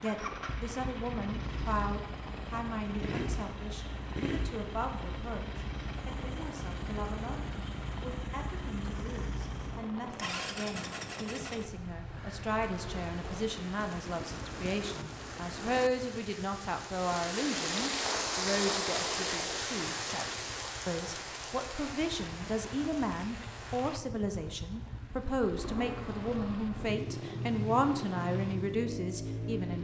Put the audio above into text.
Yet, this other woman, proud, high minded, unselfish, even to a fault with words, had written herself to love alone, with everything to lose and nothing to gain. He was facing her, astride his chair in a position man has loved since creation. "I suppose if we did not outgrow our illusions, the road to death would be too sharp." What provision does either man or civilization propose to make for the woman whom fate and wanton irony reduces, even in